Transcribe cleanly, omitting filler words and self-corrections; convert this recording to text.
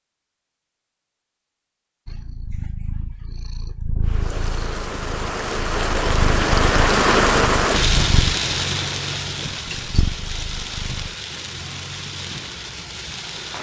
(no speech)